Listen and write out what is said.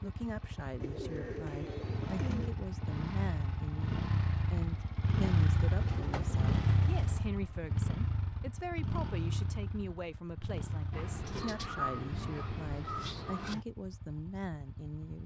Looking up shyly, she replied, "I think it was the man in you." And Henry stood up for himself. "Yes, Henry Ferguson. It's very proper you should take me away from a place like this." Looking up shyly, she replied, "I think it was the man in you."